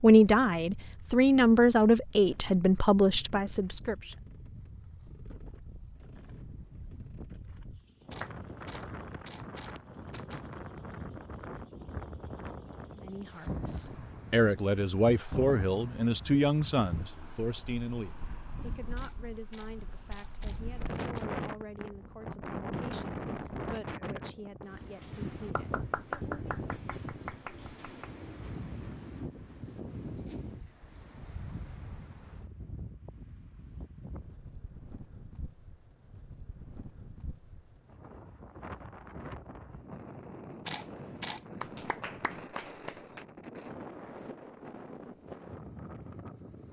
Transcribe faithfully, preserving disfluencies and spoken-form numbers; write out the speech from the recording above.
When he died, three numbers out of eight had been published by subscription. Many hearts. Eric led his wife Thorhild and his two young sons, Thorstein and Leif. He could not rid his mind of the fact that he had a story already in the courts of publication, but which he had not yet completed.